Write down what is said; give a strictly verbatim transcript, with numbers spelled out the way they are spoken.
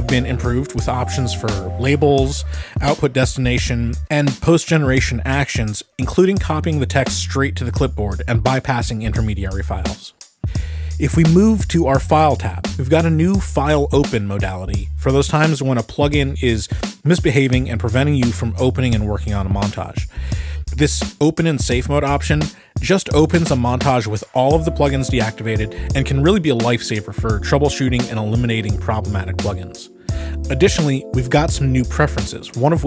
been improved with options for labels, output destination, and post-generation actions, including copying the text straight to the clipboard and bypassing intermediary files. If we move to our File tab, we've got a new File Open modality for those times when a plugin is misbehaving and preventing you from opening and working on a montage. This Open in Safe Mode option just opens a montage with all of the plugins deactivated and can really be a lifesaver for troubleshooting and eliminating problematic plugins. Additionally, we've got some new preferences, one of